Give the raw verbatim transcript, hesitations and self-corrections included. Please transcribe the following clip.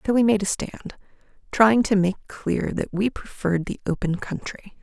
that we made a stand, trying to make clear that we preferred the open country.